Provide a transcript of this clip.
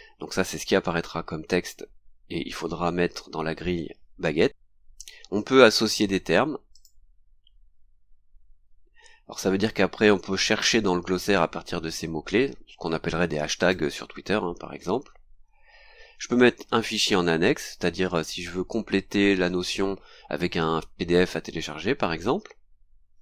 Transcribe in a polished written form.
Donc ça c'est ce qui apparaîtra comme texte et il faudra mettre dans la grille baguette. On peut associer des termes. Alors ça veut dire qu'après on peut chercher dans le glossaire à partir de ces mots-clés, ce qu'on appellerait des hashtags sur Twitter par exemple. Je peux mettre un fichier en annexe, c'est-à-dire si je veux compléter la notion avec un PDF à télécharger par exemple.